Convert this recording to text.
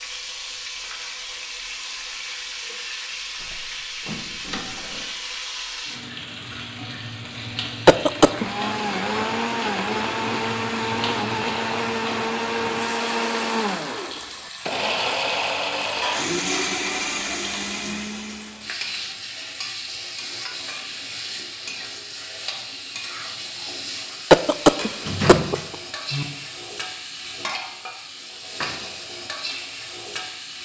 (no speech)